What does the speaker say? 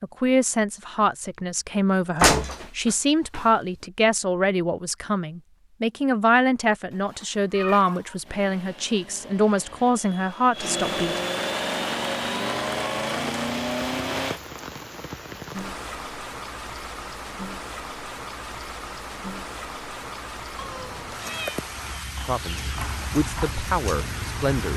A queer sense of heartsickness came over her. She seemed partly to guess already what was coming, making a violent effort not to show the alarm which was paling her cheeks and almost causing her heart to stop beating. Province, with the power, splendor,